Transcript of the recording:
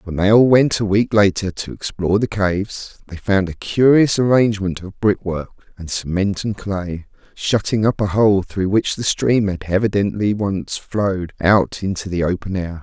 When they all went a week later to explore the caves, they found a curious arrangement of brickwork and cement and clay, shutting up a hole through which the stream had evidently once flowed out into the open air.